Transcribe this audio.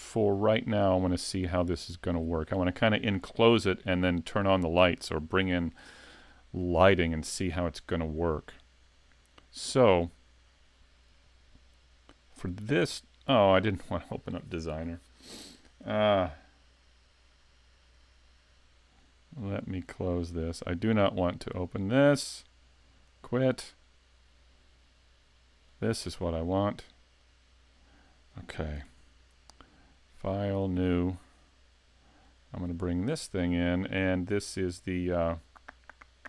for right now, I want to see how this is going to work. I want to kind of enclose it and then turn on the lights or bring in lighting and see how it's going to work. So for this, oh, I didn't want to open up Designer. Let me close this. I do not want to open this. Quit. This is what I want. Okay. File, new. I'm going to bring this thing in, and this is the